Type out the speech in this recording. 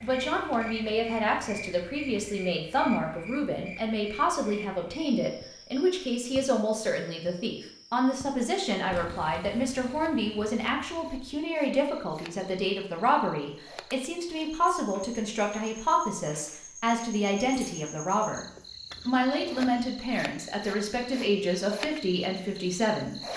But John Hornby may have had access to the previously made thumb mark of Reuben and may possibly have obtained it, in which case he is almost certainly the thief. On the supposition, I replied, that Mr. Hornby was in actual pecuniary difficulties at the date of the robbery, it seems to be possible to construct a hypothesis as to the identity of the robber. My late lamented parents, at the respective ages of 50 and 57,